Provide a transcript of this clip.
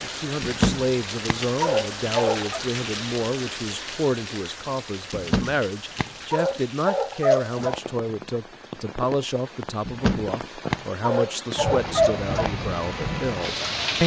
200 slaves of his own and a dowry of 300 more, which was poured into his coffers by his marriage, Jeff did not care how much toil it took to polish off the top of a bluff, or how much the sweat stood out on the brow of a hill.